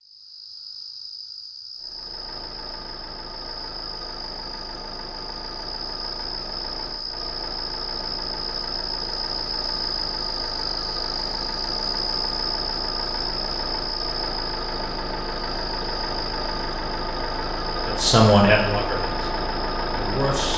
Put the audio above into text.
Someone at Loggerheads. Worse